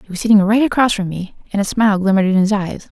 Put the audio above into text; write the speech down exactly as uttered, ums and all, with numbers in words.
He was sitting right across from me, and a smile glimmered in his eyes.